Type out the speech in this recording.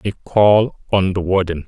a call on the warden.